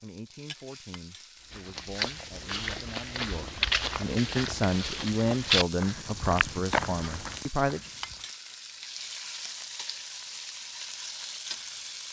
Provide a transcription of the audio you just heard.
In 1814, he was born at New Lebanon, New York, an infant son to Elam Tilden, a prosperous farmer.